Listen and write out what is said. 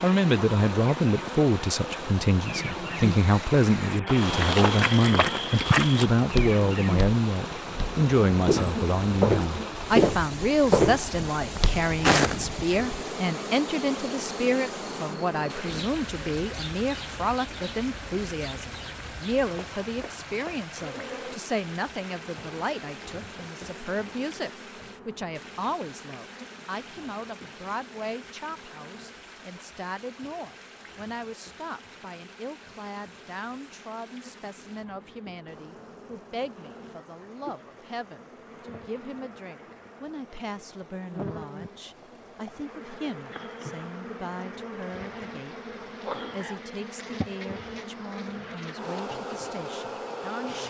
I remembered that I had rather looked forward to such a contingency, thinking how pleasant it would be to have all that money, and cruise about the world on my own yacht, enjoying myself as I knew how. I found real zest in life carrying that spear, and entered into the spirit of what I presumed to be a mere frolic with enthusiasm, merely for the experience of it, to say nothing of the delight I took in the superb music, which I have always loved. I came out of a Broadway chop house and started north, when I was stopped by an ill-clad, downtrodden specimen of humanity, who begged me, for the love of heaven, to give him a drink. When I pass Laburnum Lodge, I think of him saying good-bye to her at the gate, as he takes the air each morning on his way to the station. Darn